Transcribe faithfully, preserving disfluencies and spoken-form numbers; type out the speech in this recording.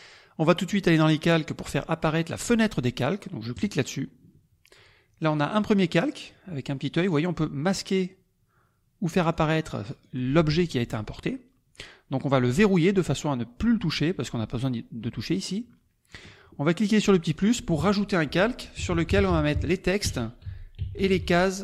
On va tout de suite aller dans les calques pour faire apparaître la fenêtre des calques. Donc je clique là-dessus. Là, on a un premier calque avec un petit œil. Vous voyez, on peut masquer ou faire apparaître l'objet qui a été importé. Donc on va le verrouiller de façon à ne plus le toucher, parce qu'on n'a pas besoin de toucher ici. On va cliquer sur le petit plus pour rajouter un calque sur lequel on va mettre les textes et les cases